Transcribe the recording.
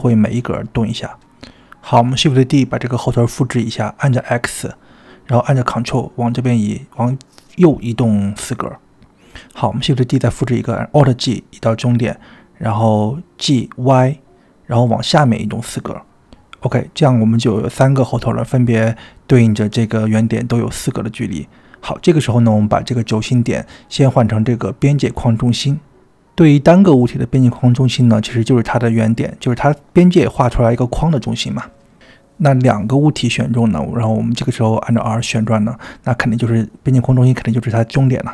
会每一格动一下。好，我们 Shift D 把这个后腿复制一下，按着 X， 然后按着 Ctrl 往这边移，往右移动4格。好，我们 Shift D 再复制一个 ，Alt G 移到终点，然后 G Y， 然后往下面移动4格。OK， 这样我们就有3个后头了，分别对应着这个原点都有4格的距离。好，这个时候呢，我们把这个轴心点先换成这个边界框中心。对于单个物体的边界框中心呢，其实就是它的原点，就是它边界画出来一个框的中心嘛。那2个物体选中呢，然后我们这个时候按照 R 旋转呢，那肯定就是边界框中心肯定就是它终点了。